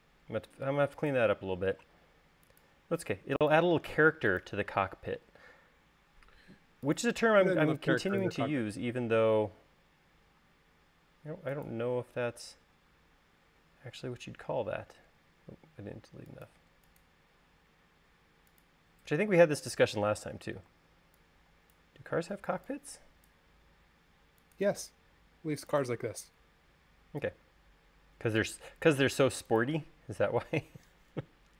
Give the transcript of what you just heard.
I'm gonna have to clean that up a little bit. That's okay. It'll add a little character to the cockpit, which is a term I'm continuing to use, even though I don't know if that's actually what you'd call that. Oh, I didn't delete enough. Which I think we had this discussion last time too. Do cars have cockpits? Yes, at least cars like this. Okay, because they're so sporty. Is that why?